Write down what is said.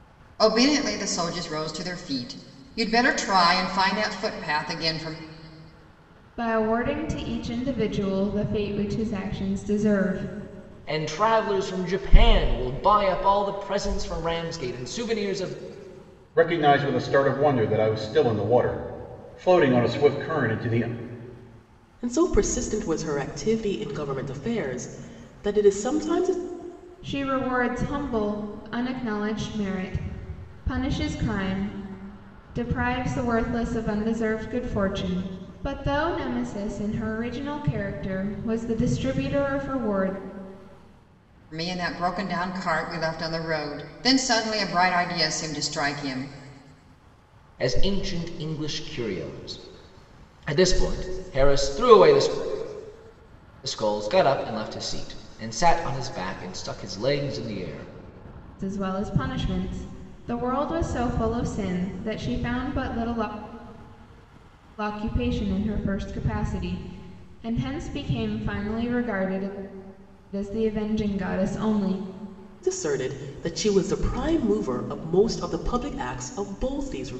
Obediently the soldiers rose to their feet. You'd better try and find that footpath again from... By awarding to each individual the fate which his actions deserve. And travelers from Japan will buy up all the presents from Ramsgate and souvenirs of... Recognized with a start of wonder that I was still in the water, floating on a swift current into the... And so persistent was her activity in government affairs, that it is sometimes... She rewards humble, unacknowledged merit, punishes crime, deprives the worthless of undeserved good fortune. But though Nemesis in her original character was the distributor of reward... Me and that broken down cart we left on the road. Then suddenly a bright idea seemed to strike him. As ancient English curios. At this point, Harris threw away the skulls, got up and left his seat, and sat on his back and stuck his legs in the air. As well as punishments. The world was so full of sin that she found but little occupation in her first capacity, and hence became finally regarded as the avenging goddess only. It asserted that she was the prime mover of most of the public acts of both these